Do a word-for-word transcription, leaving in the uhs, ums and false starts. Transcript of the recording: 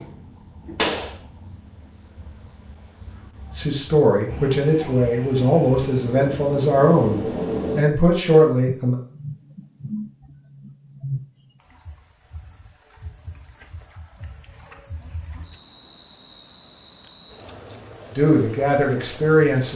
His story, which in its way was almost as eventful as our own, and put shortly. Due to gathered experiences